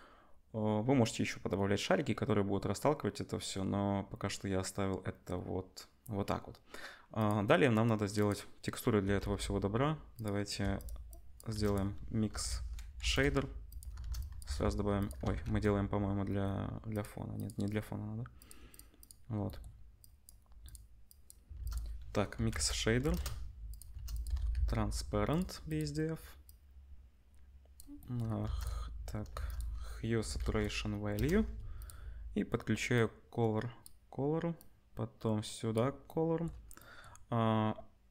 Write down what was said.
Вы можете еще подобавлять шарики, которые будут расталкивать это все, но пока что я оставил это вот так вот. Далее нам надо сделать текстуры для этого всего добра. Давайте сделаем Mix Shader. Сразу добавим... Ой, мы делаем, по-моему, для фона. Нет, не для фона надо. Вот. Так, Mix Shader. Transparent BSDF. Так, Hue Saturation Value. И подключаю Color. Потом сюда Color.